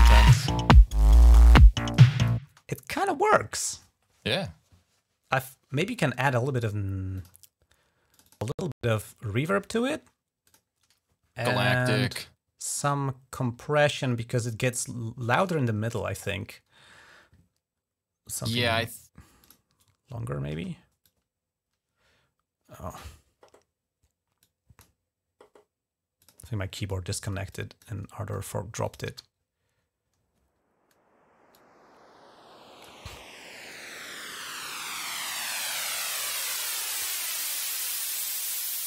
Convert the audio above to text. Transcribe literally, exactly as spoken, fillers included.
And it kind of works. Yeah. I've, maybe you can add a little bit of a little bit of reverb to it. Galactic. And some compression because it gets louder in the middle, I think. Something yeah, I th longer maybe. Oh. I think my keyboard disconnected and Ardor four dropped it.